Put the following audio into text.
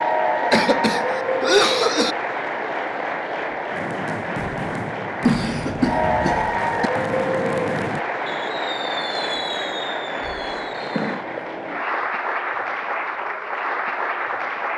(no speech)